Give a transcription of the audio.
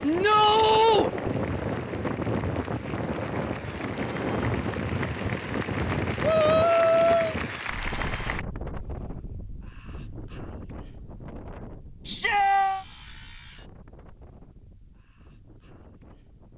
No! Shit!